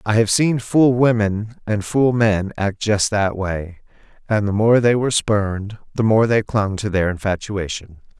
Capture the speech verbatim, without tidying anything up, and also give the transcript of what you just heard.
I have seen fool women and fool men act just that way, and the more they were spurned, the more they clung to their infatuation.